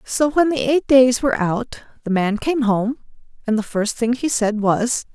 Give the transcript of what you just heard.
So when the 8 days were out, the man came home, and the first thing he said was,